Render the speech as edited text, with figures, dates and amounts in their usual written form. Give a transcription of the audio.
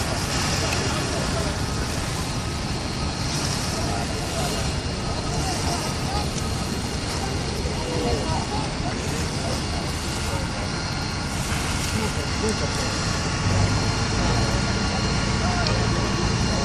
(no speech)